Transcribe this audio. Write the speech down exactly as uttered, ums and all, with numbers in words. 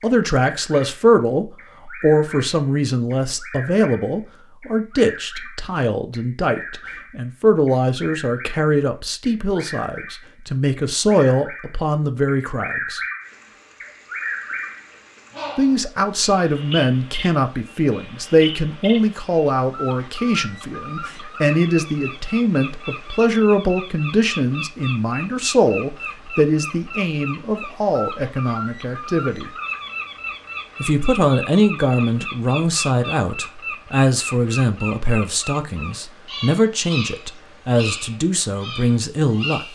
Other tracts less fertile, or for some reason less available, are ditched, tiled, and diked, and fertilizers are carried up steep hillsides to make a soil upon the very crags. Things outside of men cannot be feelings. They can only call out or occasion feeling, and it is the attainment of pleasurable conditions in mind or soul that is the aim of all economic activity. If you put on any garment wrong side out, as for example a pair of stockings, never change it, as to do so brings ill luck.